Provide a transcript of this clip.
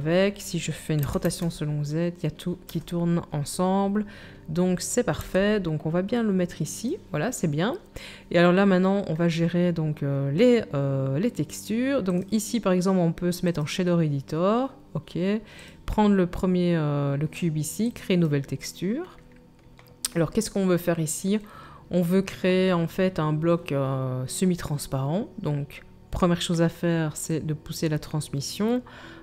avec. Si je fais une rotation selon Z, il y a tout qui tourne ensemble. Donc c'est parfait. Donc on va bien le mettre ici. Voilà, c'est bien. Et alors là maintenant, on va gérer donc les textures. Donc ici par exemple, on peut se mettre en Shader Editor. Ok. Prendre le premier, le cube ici, créer une nouvelle texture. Alors qu'est-ce qu'on veut faire ici? On veut créer en fait un bloc semi-transparent. Donc première chose à faire, c'est de pousser la transmission.